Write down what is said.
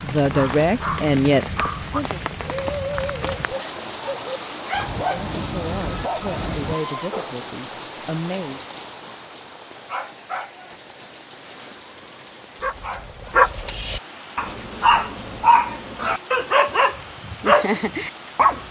The direct and yet simple swept away the difficulty, amazed.